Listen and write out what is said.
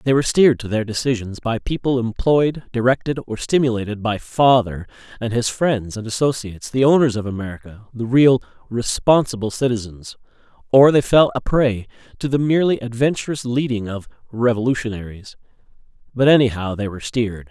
They were steered to their decisions by people employed, directed, or stimulated by Father and his friends and associates, the owners of America, the real responsible citizens. Or they fell a prey to the merely adventurous leading of revolutionaries. But anyhow, they were steered.